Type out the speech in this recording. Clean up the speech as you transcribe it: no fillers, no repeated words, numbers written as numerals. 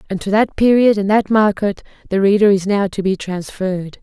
and to that period and that market the reader is now to be transferred.